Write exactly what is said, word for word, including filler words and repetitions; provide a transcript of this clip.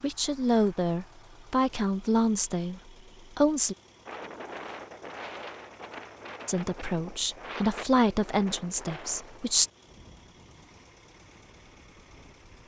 Richard Lothair, Viscount Lonsdale, owns an approach and a flight of entrance steps, which